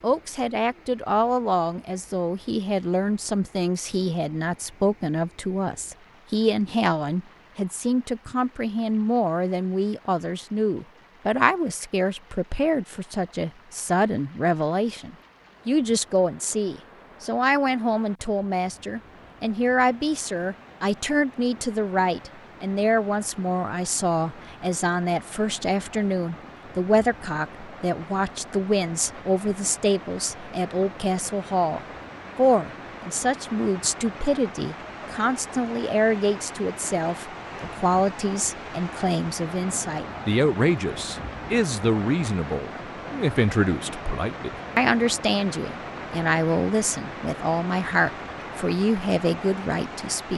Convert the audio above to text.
Oakes had acted all along as though he had learned some things he had not spoken of to us. He and Helen had seemed to comprehend more than we others knew, but I was scarce prepared for such a sudden revelation. "You just go and see." So I went home and told Master, and here I be, sir. I turned me to the right, and there once more I saw, as on that first afternoon, the weathercock that watched the winds over the stables at Oldcastle Hall. For, in such mood, stupidity constantly arrogates to itself the qualities and claims of insight. The outrageous is the reasonable, if introduced politely. I understand you, and I will listen with all my heart, for you have a good right to speak.